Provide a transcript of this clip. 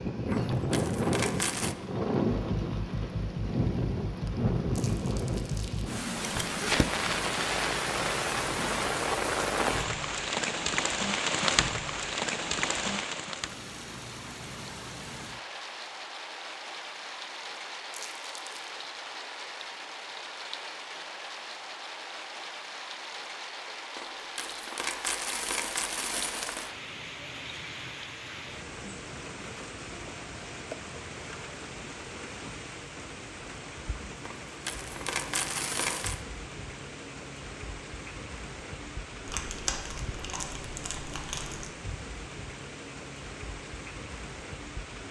(no speech)